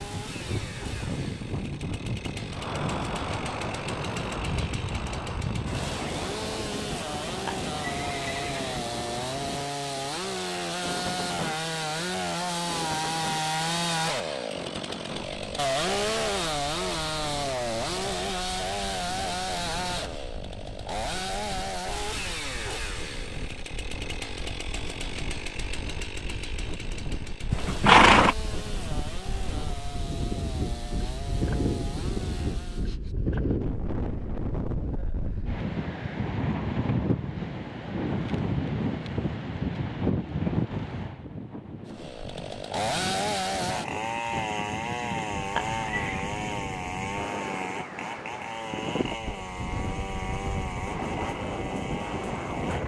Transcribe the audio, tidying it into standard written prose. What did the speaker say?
(no speech)